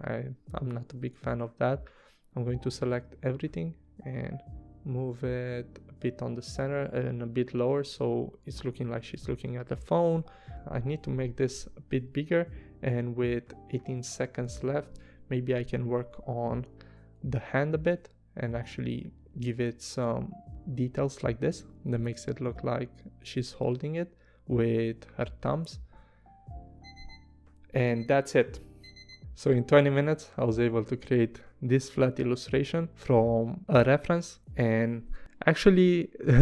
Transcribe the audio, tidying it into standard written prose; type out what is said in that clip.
I'm not a big fan of that. I'm going to select everything and move it a bit on the center and a bit lower, so it's looking like she's looking at the phone. I need to make this a bit bigger, and with 18 seconds left, maybe I can work on the hand a bit and actually give it some details like this that makes it look like she's holding it with her thumbs. And that's it. So in 20 minutes I was able to create this flat illustration from a reference, and actually